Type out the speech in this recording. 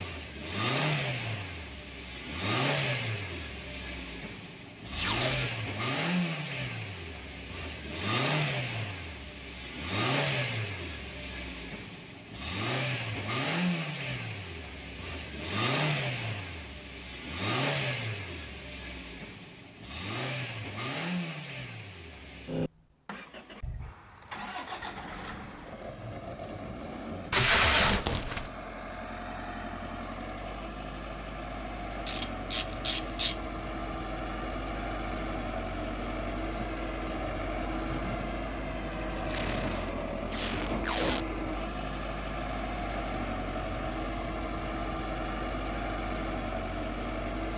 (no speech)